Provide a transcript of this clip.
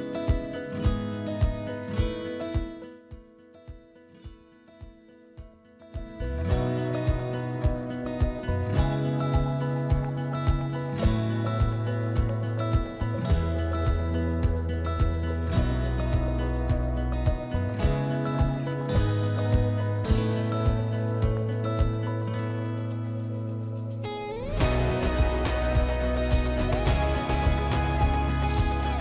(no speech)